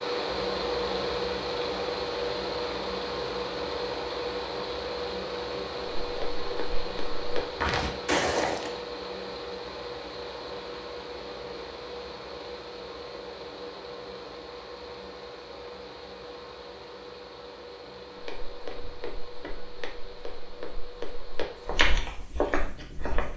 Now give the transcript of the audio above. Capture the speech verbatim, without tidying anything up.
(no speech)